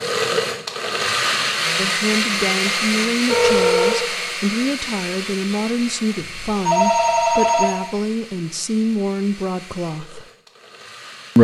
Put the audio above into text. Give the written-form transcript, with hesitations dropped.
They handed down from the reign of Charles, and reattired in a modern suit of fine but ravelly and seam-worn broadcloth.